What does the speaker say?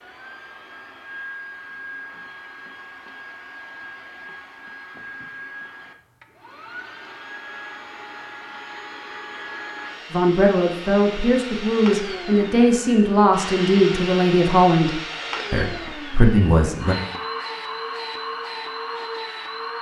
Von Brederode fell, pierced with wounds, and the day seemed lost indeed to the Lady of Holland. Her thing was